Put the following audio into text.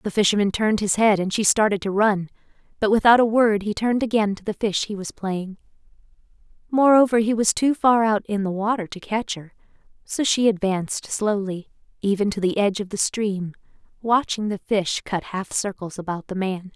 The fisherman turned his head and she started to run, but without a word he turned again to the fish he was playing. Moreover, he was too far out in the water to catch her, so she advanced slowly, even to the edge of the stream, watching the fish cut half circles about the man.